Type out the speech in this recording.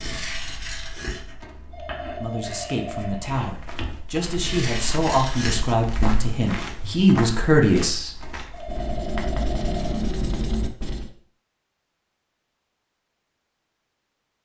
Mother's escape from the tower. Just as she had so often described them to him, he was courteous.